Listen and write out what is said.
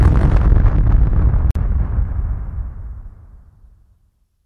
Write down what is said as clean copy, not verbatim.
(no speech)